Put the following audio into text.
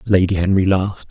Lady Henry laughed.